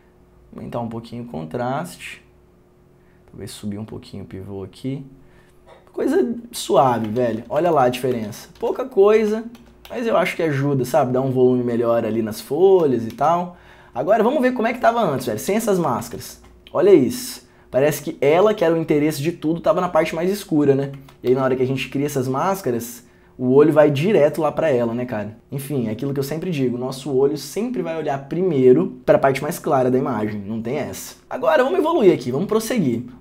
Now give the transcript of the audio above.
Aumentar um pouquinho o contraste. Talvez subir um pouquinho o pivô aqui. Coisa suave, velho. Olha lá a diferença. Pouca coisa, mas eu acho que ajuda, sabe? Dá um volume melhor ali nas folhas e tal. Agora vamos ver como é que tava antes, velho. Sem essas máscaras. Olha isso. Parece que ela, que era o interesse de tudo, tava na parte mais escura, né? E aí na hora que a gente cria essas máscaras, o olho vai direto lá pra ela, né, cara? Enfim, é aquilo que eu sempre digo, o nosso olho sempre vai olhar primeiro pra parte mais clara da imagem, não tem essa. Agora vamos evoluir aqui, vamos prosseguir.